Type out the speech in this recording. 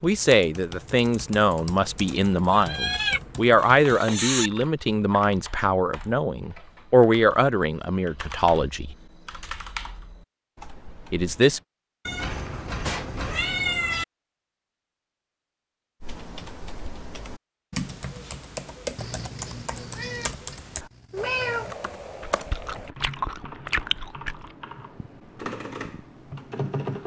We say that the things known must be in the mind. We are either unduly limiting the mind's power of knowing, or we are uttering a mere tautology. It is this